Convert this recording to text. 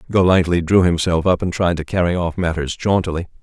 Golightly drew himself up and tried to carry off matters jauntily.